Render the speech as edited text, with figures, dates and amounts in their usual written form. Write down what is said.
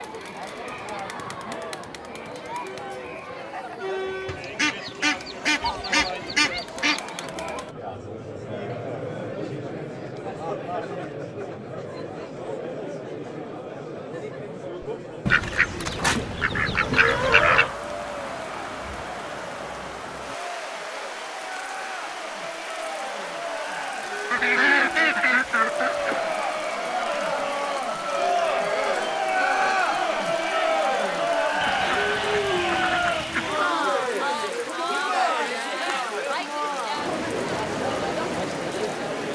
(no speech)